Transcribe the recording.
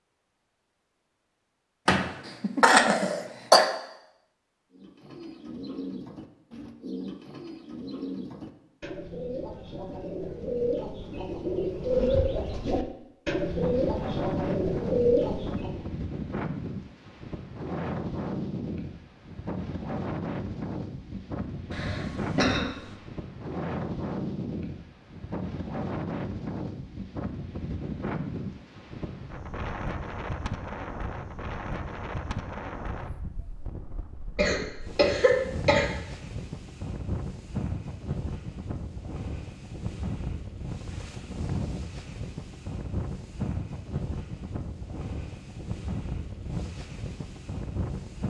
(no speech)